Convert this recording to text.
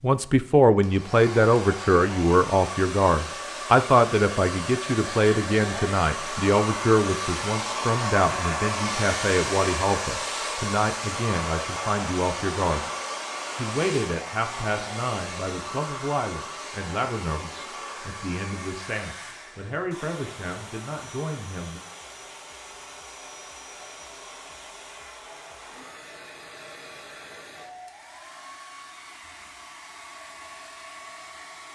Once before, when you played that overture, you were off your guard. I thought that if I could get you to play it again tonight, the overture which was once strummed out in the dingy cafe at Wadi Halfa, tonight again I should find you off your guard. He waited at 9:30 by the Club of Lilacs and Laburnums at the end of the stand, but Harry Feversham did not join him.